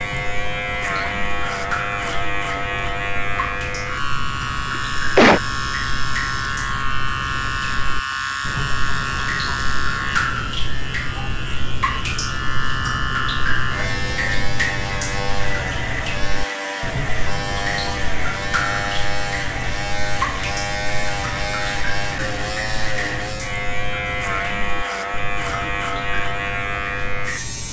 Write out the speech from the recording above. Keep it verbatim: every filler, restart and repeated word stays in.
(no speech)